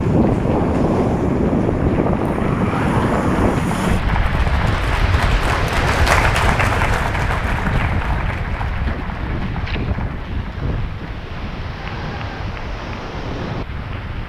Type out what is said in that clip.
(no speech)